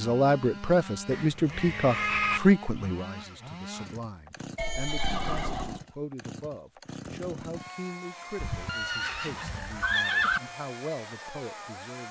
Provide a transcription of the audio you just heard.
elaborate preface that Mr. Peacock frequently rises to the sublime, and the two passages quoted above show how keenly critical is his taste in these matters and how well the poet deserves